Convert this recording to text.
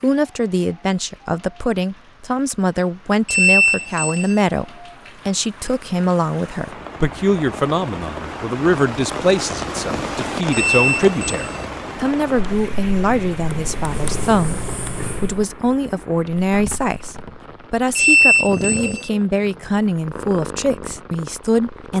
Soon after the adventure of the pudding, Tom's mother went to milk her cow in the meadow, and she took him along with her. Peculiar phenomenon where the river displaces itself to feed its own tributary. Tom never grew any larger than his father's thumb, which was only of ordinary size. But as he got older, he became very cunning and full of tricks. He stood and